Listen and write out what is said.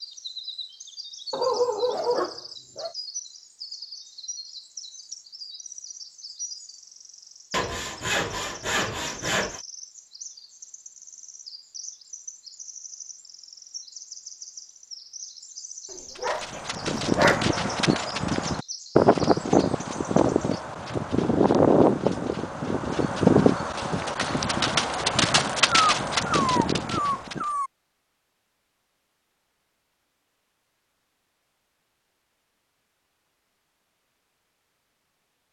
(no speech)